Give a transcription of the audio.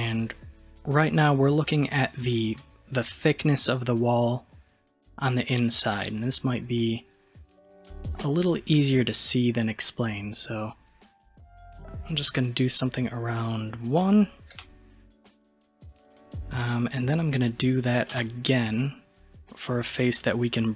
And right now we're looking at the thickness of the wall on the inside, and this might be a little easier to see than explain, so I'm just going to do something around 1, and then I'm going to do that again for a face that we can